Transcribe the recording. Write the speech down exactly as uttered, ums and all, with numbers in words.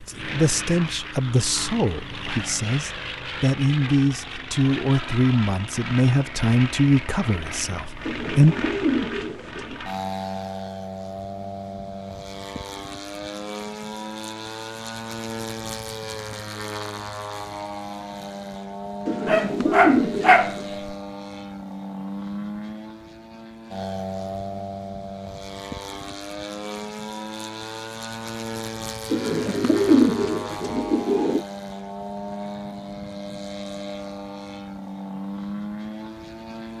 the stench of the soul, he says, that in these two or three months it may have time to recover itself. And